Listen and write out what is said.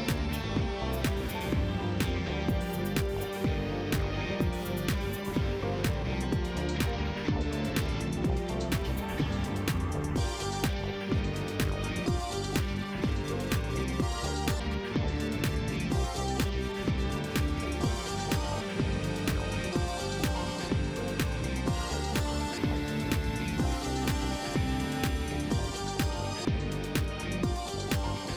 (no speech)